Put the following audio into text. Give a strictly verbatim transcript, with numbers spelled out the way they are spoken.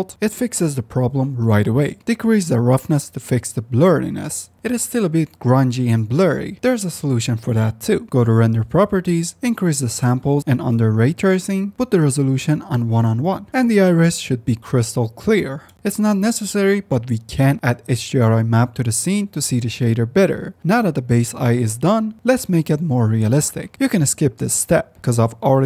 it fixes the problem right away. Decrease the roughness to fix the blurriness. It is still a bit grungy and blurry. There's a solution for that too. Go to render properties, increase the samples, and under ray tracing, put the resolution on one on one. And the iris should be crystal clear. It's not necessary, but we can add H D R I map to the scene to see the shader better. Now that the base eye is done, let's make it more realistic. You can skip this step because I've already